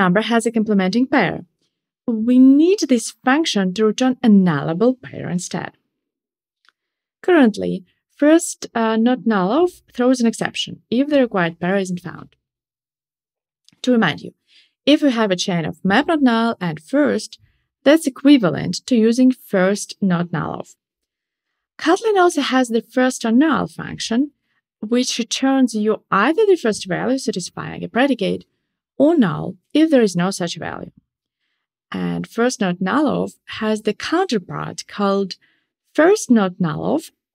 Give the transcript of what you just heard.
number has a complementing pair. We need this function to return a nullable pair instead. Currently, first not null of throws an exception if the required pair isn't found. To remind you, if we have a chain of map not null and first, that's equivalent to using first not null of. Kotlin also has the first or null function, which returns you either the first value satisfying a predicate or null if there is no such value. And first not null of has the counterpart called first not null of